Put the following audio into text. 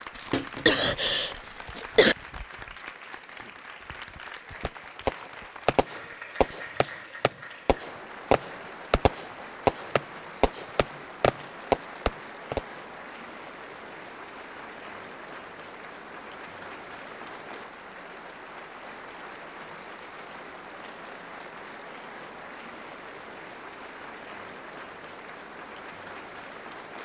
(no speech)